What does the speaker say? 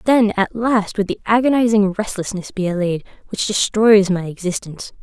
Then, at last, would the agonizing restlessness be allayed, which destroys my existence.